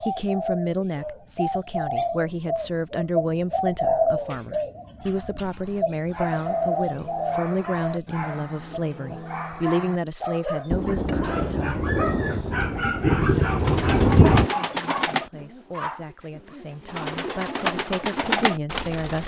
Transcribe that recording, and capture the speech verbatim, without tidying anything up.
He came from Middle Neck, Cecil County, where he had served under William Flinta, a farmer. He was the property of Mary Brown, a widow, firmly grounded in the love of slavery, believing that a slave had no business to Kentucky place or exactly at the same time, but for the sake of convenience they are thus